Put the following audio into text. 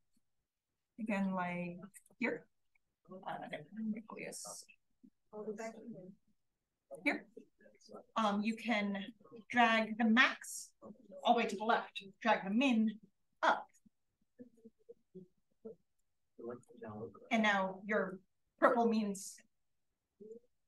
Again, like here. Nucleus. Here. You can drag the max all the way to the left, drag the min up. And now your purple means